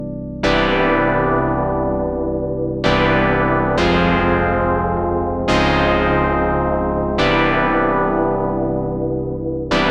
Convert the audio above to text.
(no speech)